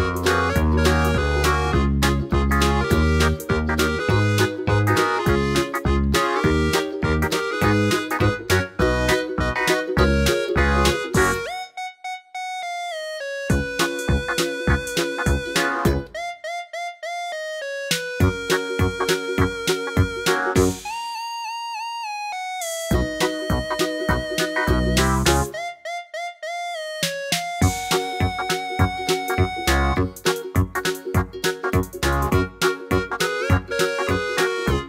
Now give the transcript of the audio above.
(no speech)